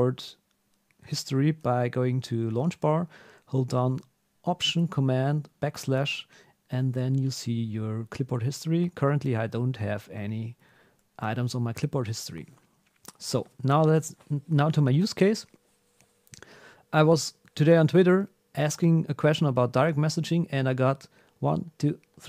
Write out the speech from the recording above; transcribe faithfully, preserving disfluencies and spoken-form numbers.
history by going to launch bar, hold down Option, Command, backslash, and then you see your clipboard history. Currently, I don't have any items on my clipboard history. So now let's now to my use case. I was today on Twitter asking a question about direct messaging, and I got one, two,